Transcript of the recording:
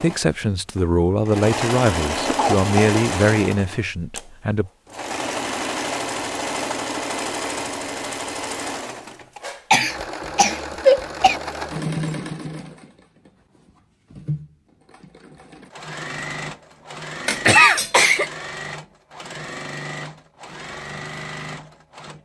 The exceptions to the rule are the late arrivals, who are merely very inefficient and